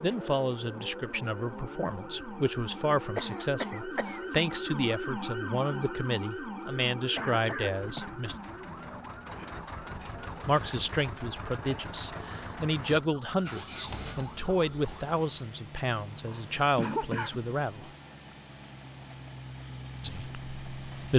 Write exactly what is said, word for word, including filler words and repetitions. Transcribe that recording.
Then follows a description of her performance, which was far from successful, thanks to the efforts of one of the committee, a man described as Mister Marx's strength was prodigious, and he juggled hundreds and toyed with thousands of pounds as a child plays with a rattle.